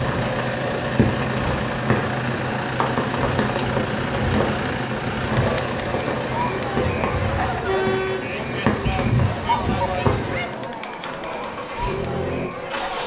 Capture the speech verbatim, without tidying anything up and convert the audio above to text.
(no speech)